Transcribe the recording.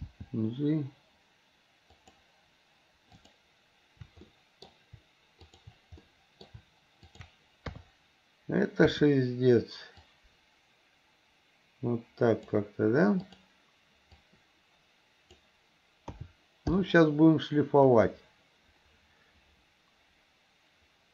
Così. Это шиздец. Вот так как-то, да? Ну, сейчас будем шлифовать.